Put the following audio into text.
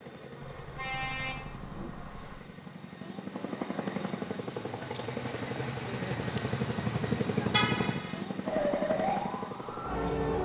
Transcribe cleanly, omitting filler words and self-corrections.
(no speech)